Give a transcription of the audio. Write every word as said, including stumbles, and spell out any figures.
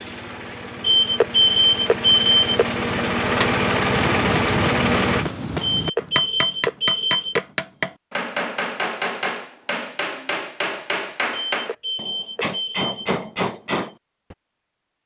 (no speech)